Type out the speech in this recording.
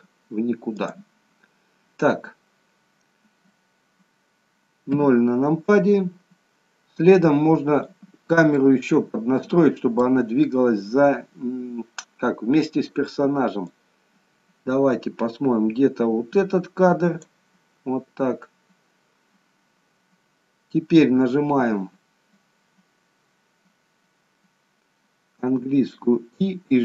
в никуда. Так, 0 на нампаде. Следом можно камеру еще поднастроить, чтобы она двигалась вместе с персонажем. Давайте посмотрим где-то вот этот кадр. Вот так. Теперь нажимаем английскую и